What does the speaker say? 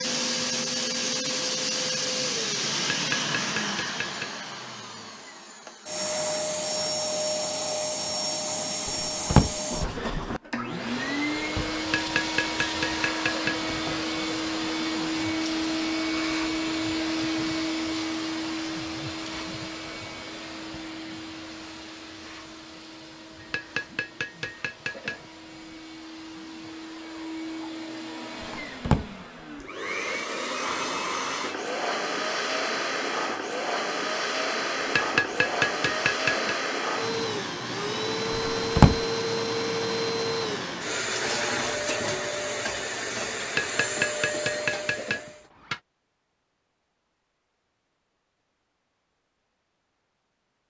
(no speech)